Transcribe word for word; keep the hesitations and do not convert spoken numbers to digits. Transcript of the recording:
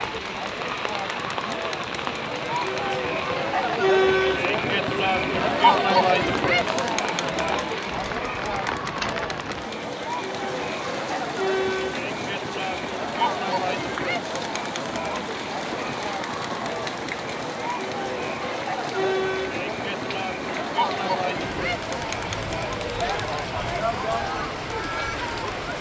(no speech)